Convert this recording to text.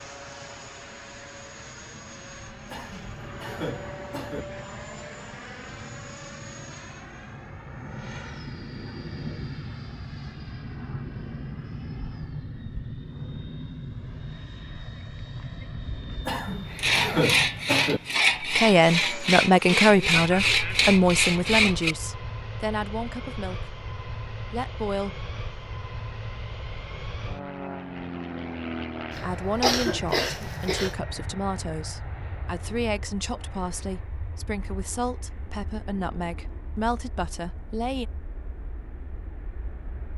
Cayenne, nutmeg and curry powder, and moisten with lemon juice. Then add 1 cup of milk. Let boil. Add 1 onion chopped and 2 cups of tomatoes. Add 3 eggs and chopped parsley. Sprinkle with salt, pepper and nutmeg. Melted butter. Lay